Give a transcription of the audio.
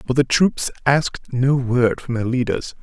but the troops asked no word from their leaders.